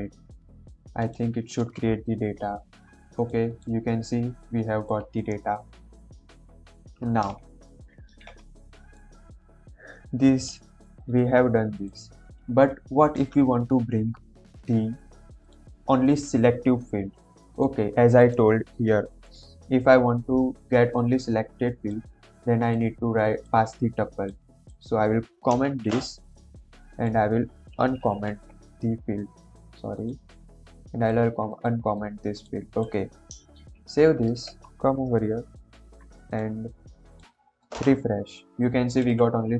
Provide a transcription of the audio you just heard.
I think it should create the data. Okay, you can see we have got the data. Now we have done this, but what if we want to bring the only selective field? Okay, as I told here, if I want to get only selected field, then I need to pass the tuple. So I will comment this and I will uncomment the field, and I will uncomment this field. Okay, save this, come over here and refresh. You can see we got only